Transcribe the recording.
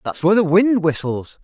That's why the wind whistles.